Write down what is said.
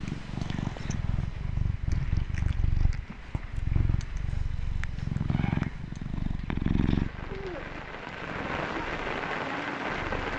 (no speech)